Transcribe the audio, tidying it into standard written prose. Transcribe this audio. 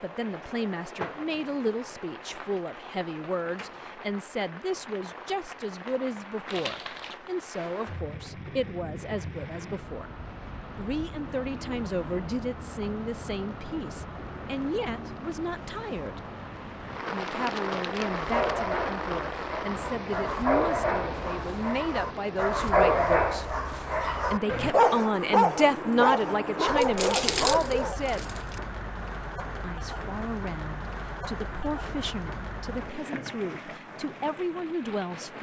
But then the Playmaster made a little speech full of heavy words, and said this was just as good as before. And so, of course, it was as good as before. 33 times over did it sing the same piece, and yet was not tired. And the cavalry ran back to the emperor and said that it must be a fable made up by those who write books. And they kept on, and Death nodded like a Chinaman to all they said. Eyes far around, to the poor fisherman, to the peasant's roof, to everyone who dwells